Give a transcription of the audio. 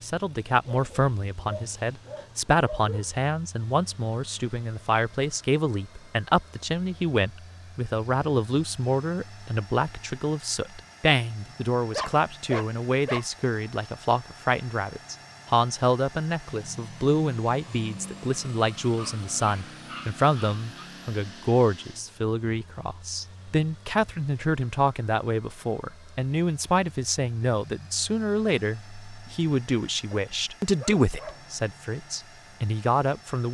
settled the cap more firmly upon his head, spat upon his hands, and once more, stooping in the fireplace, gave a leap, and up the chimney he went, with a rattle of loose mortar and a black trickle of soot. Bang! The door was clapped to, and away they scurried like a flock of frightened rabbits. Hans held up a necklace of blue and white beads that glistened like jewels in the sun, and from them hung a gorgeous filigree cross. Then Catherine had heard him talk in that way before, and knew in spite of his saying no that sooner or later he would do what she wished. "To do with it," said Fritz, and he got up from the